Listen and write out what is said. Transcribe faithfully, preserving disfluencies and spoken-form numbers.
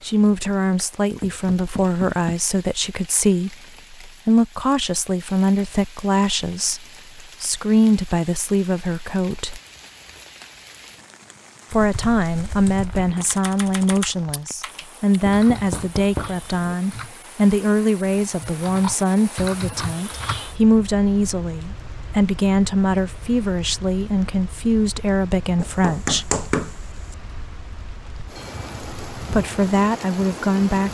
She moved her arms slightly from before her eyes so that she could see, and looked cautiously from under thick lashes, screened by the sleeve of her coat. For a time, Ahmed Ben Hassan lay motionless, and then, as the day crept on, and the early rays of the warm sun filled the tent, he moved uneasily, and began to mutter feverishly in confused Arabic and French. But for that, I would have gone back